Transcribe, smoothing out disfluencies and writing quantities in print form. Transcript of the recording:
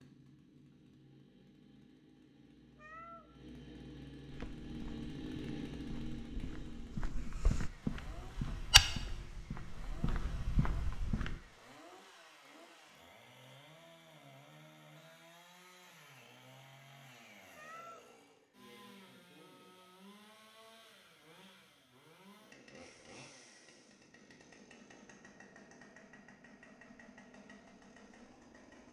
(no speech)